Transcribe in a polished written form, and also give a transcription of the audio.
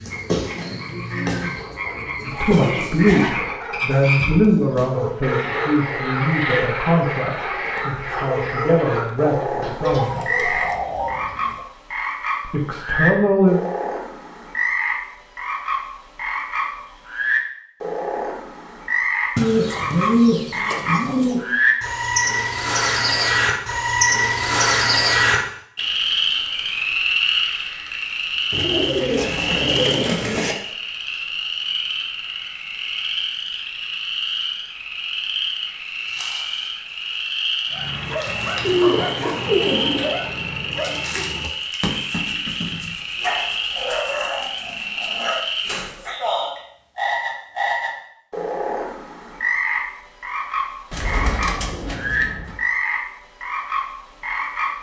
Too much sleep, then even around the page 3 we get a contrast which ties together rest and science. Externally,